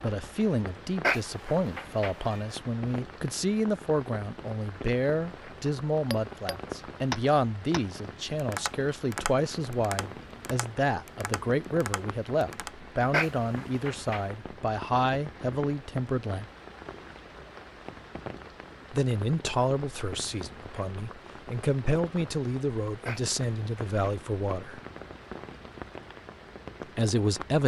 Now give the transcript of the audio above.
But a feeling of deep disappointment fell upon us when we could see in the foreground only bare, dismal mudflats, and beyond these a channel scarcely twice as wide as that of the great river we had left, bounded on either side by high, heavily timbered land. Then an intolerable thirst seized upon me, and compelled me to leave the road and descend into the valley for water. As it was evident